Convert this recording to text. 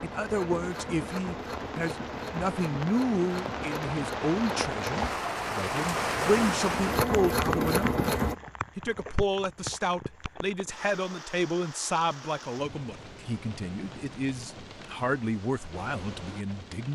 In other words, if he has nothing new in his old treasure, let him bring something old out of another. He took a pull at the stout, laid his head on the table, and sobbed like a locomotive. He continued, "It is hardly worthwhile to begin digging